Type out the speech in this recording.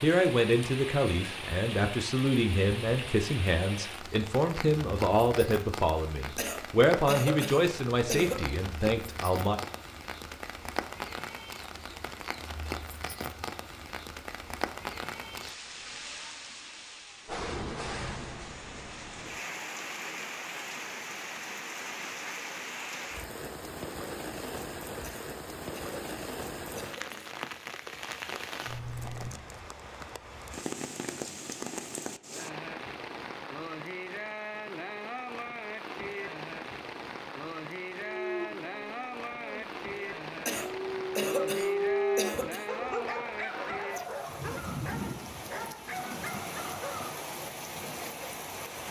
Here I went into the Caliph, and after saluting him and kissing hands, informed him of all that had befallen me, whereupon he rejoiced in my safety and thanked Almighty.